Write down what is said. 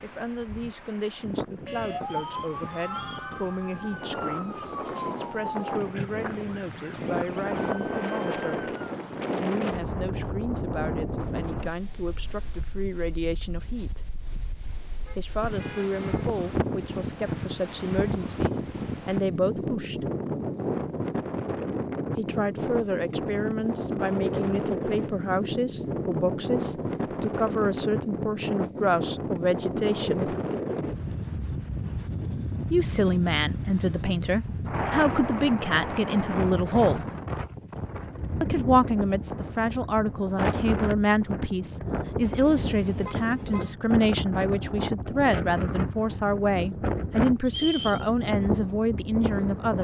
If under these conditions a cloud floats overhead, forming a heat screen, its presence will be readily noticed by a rising thermometer. The Moon has no screens about it of any kind to obstruct the free radiation of heat. His father threw him a pole, which was kept for such emergencies, and they both pushed. He tried further experiments by making little paper houses, or boxes, to cover a certain portion of grass or vegetation. "You silly man," answered the painter. "How could the big cat get into the little hole?" The kid walking amidst the fragile articles on a table or mantelpiece is illustrated the tact and discrimination by which we should thread rather than force our way, and in pursuit of our own ends avoid the injuring of others.